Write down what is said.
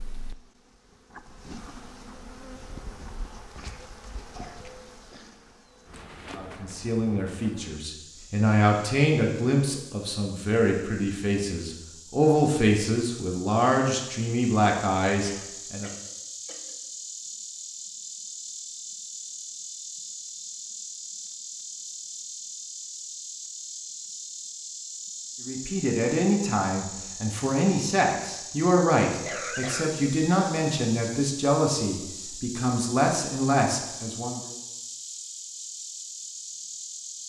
Concealing their features, and I obtained a glimpse of some very pretty faces, oval faces with large, dreamy black eyes and a repeated at any time and for any sex. You are right, except you did not mention that this jealousy becomes less and less as one